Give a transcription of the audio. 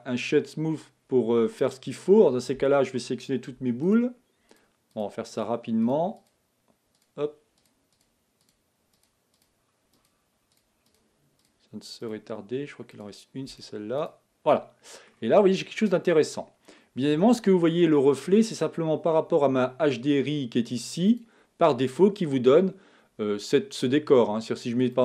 un shade smooth pour faire ce qu'il faut. Dans ces cas-là, je vais sélectionner toutes mes boules. On va faire ça rapidement. Hop. Ça ne serait tardé. Je crois qu'il en reste une, c'est celle-là. Voilà. Et là, vous voyez, j'ai quelque chose d'intéressant. Bien évidemment, ce que vous voyez, le reflet, c'est simplement par rapport à ma HDRI qui est ici, par défaut, qui vous donne ce décor. Hein. C'est-à-dire, si je mets par